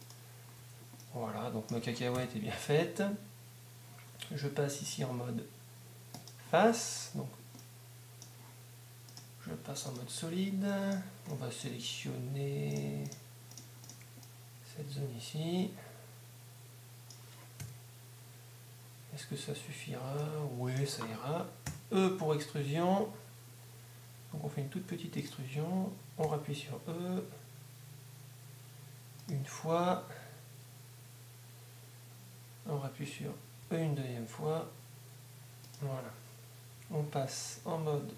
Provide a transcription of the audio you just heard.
Voilà, donc nos cacahuètes est bien faite. Je passe ici en mode face, donc je passe en mode solide. On va sélectionner cette zone ici. Est-ce que ça suffira? Oui, ça ira. E pour extrusion. Donc on fait une toute petite extrusion. On rappuie sur E. Une fois. On rappuie sur E une deuxième fois. Voilà. On passe en mode